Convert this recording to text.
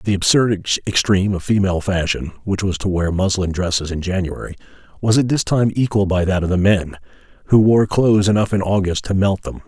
The absurd extreme of female fashion, which was to wear muslin dresses in January, was at this time equaled by that of the men, who wore clothes enough in August to melt them.